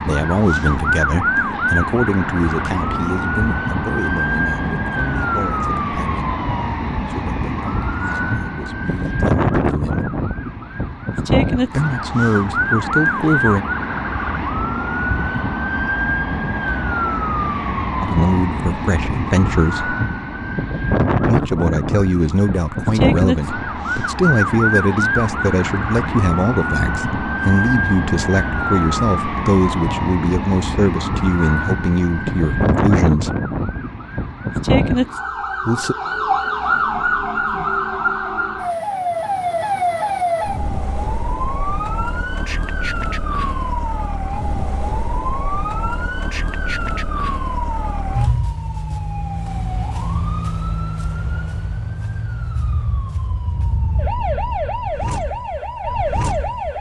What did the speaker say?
They have always been together, and according to his account, he has been a very lonely man with only her as a companion, so that the thought of losing her was really terrible to him. It's taking it. Bennett's nerves were still quivering. The mood for fresh adventures. Much of what I tell you is no doubt quite irrelevant, but still I feel that it is best that I should let you have all the facts, and leave you to select for yourself those which will be of most service to you in helping you to your conclusions. It's taking it.